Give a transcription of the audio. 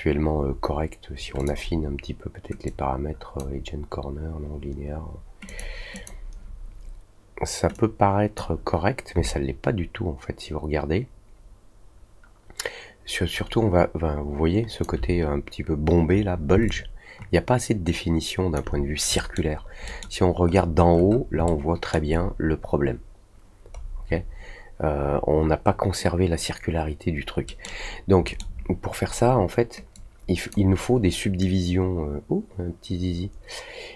actuellement correct. Si on affine un petit peu peut-être les paramètres agent corner, non linéaire, ça peut paraître correct, mais ça ne l'est pas du tout en fait si vous regardez. Surtout vous voyez ce côté un petit peu bombé là, bulge. Il n'y a pas assez de définition d'un point de vue circulaire. Si on regarde d'en haut, là on voit très bien le problème. Okay, on n'a pas conservé la circularité du truc. Donc pour faire ça, en fait, il nous faut des subdivisions. Oh, un petit zizi.